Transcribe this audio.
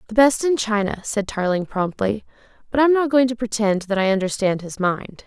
"The best in China," said Tarling promptly, "but I'm not going to pretend that I understand his mind."